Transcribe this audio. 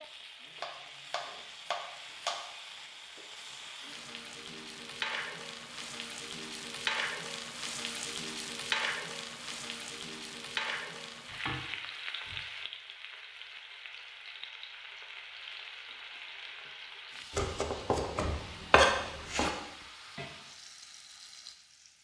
(no speech)